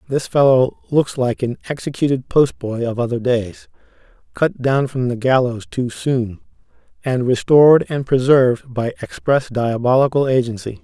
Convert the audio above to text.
This fellow looks like an executed postboy of other days, cut down from the gallows too soon, and restored and preserved by express diabolical agency.